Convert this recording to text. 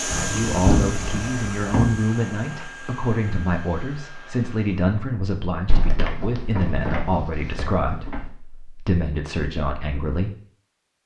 Are you all those keys in your own room at night, according to my orders, since Lady Dunfern was obliged to be dealt with in the manner already described?" demanded Sir John angrily.